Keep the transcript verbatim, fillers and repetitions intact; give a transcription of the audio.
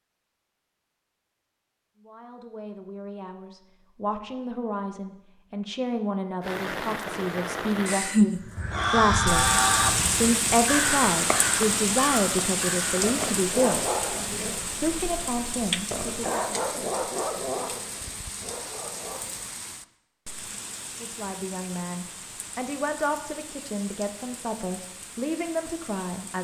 Whiled away the weary hours, watching the horizon and cheering one another with prophecies of speedy rescue. Lastly, since every cloud is desired because it is believed to be good, who can account him which is replied the young man, and he went off to the kitchen to get some supper, leaving them to cry as